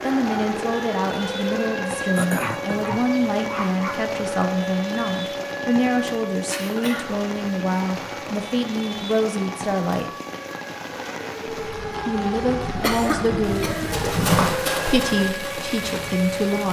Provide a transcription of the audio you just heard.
Then the midget floated out into the middle of the stream, and with one light hand kept herself in front of Nod. Her narrow shoulders smooth twirling the while in the faintly rosy starlight. You live amongst the good. Pity teacheth him to lie.